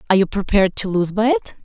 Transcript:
Are you prepared to lose by it?